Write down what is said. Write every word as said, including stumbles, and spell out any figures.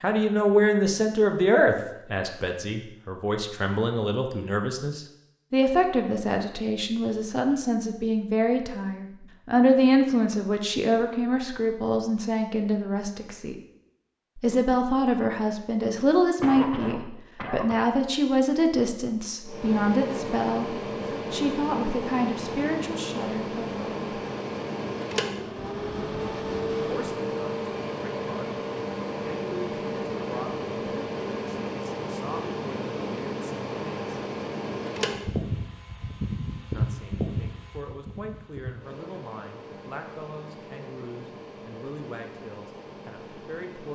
"How do you know we're in the center of the earth?" asked Betsy, her voice trembling a little through nervousness. The effect of this agitation was a sudden sense of being very tired, under the influence of which she overcame her scruples and sank into the rustic seat. Isabel thought of her husband as little as might be, but now that she was at a distance, beyond its spell, she thought with a kind of spiritual shudder of not seeing anything, for it was quite clear in her little mind that blackfellows, kangaroos, and willy wagtails had a very poor